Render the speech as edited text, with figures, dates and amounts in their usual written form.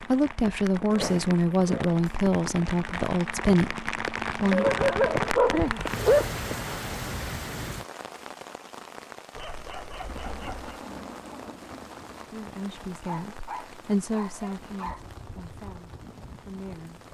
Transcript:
I looked after the horses when I wasn't rolling pills on top of the old spinning. Ashby's Gap, and so southeast and south from there.